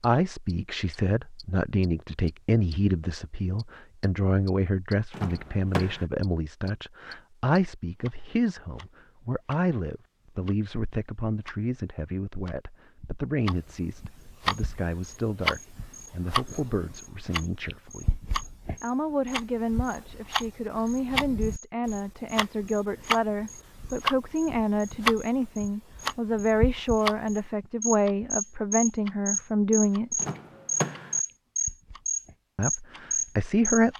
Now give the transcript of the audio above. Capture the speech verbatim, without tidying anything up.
"I speak," she said, not deigning to take any heed of this appeal, and drawing away her dress from the contamination of Emily's touch. "I speak of his home, where I live." The leaves were thick upon the trees and heavy with wet, but the rain had ceased, though the sky was still dark, and the hopeful birds were singing cheerfully. Alma would have given much if she could only have induced Anna to answer Gilbert's letter, but coaxing Anna to do anything was a very sure and effective way of preventing her from doing it. "I see her at